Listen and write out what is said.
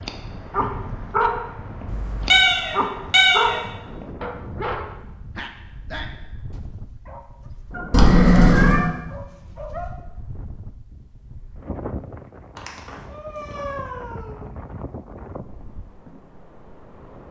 (no speech)